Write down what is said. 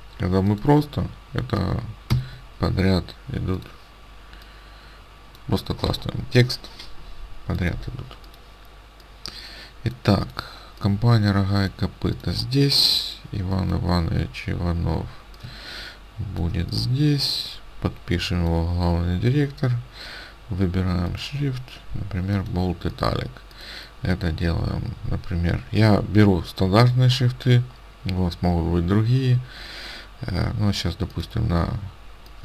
Когда мы просто, это подряд идут. Просто классный текст подряд идут. Итак, компания «Рога и копыта» здесь. Иван Иванович Иванов будет здесь. Подпишем его главный директор. Выбираем шрифт, например, Bold Italic. Это делаем, например, я беру стандартные шрифты, у вас могут быть другие. Но сейчас, допустим, на